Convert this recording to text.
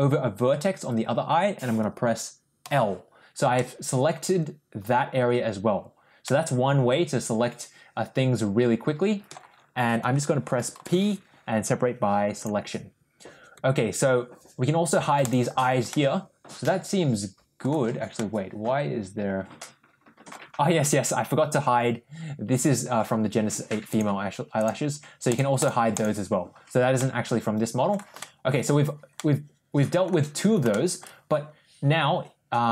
over a vertex on the other eye, and I'm going to press L. So I've selected that area as well. So that's one way to select things really quickly. And I'm just going to press P and separate by selection. Okay, so we can also hide these eyes here. So that seems good. Actually, wait, why is there... Oh, yes, I forgot to hide. This is from the Genesis 8 female eyelashes. So you can also hide those as well. So that isn't actually from this model. Okay, so we've dealt with 2 of those, but now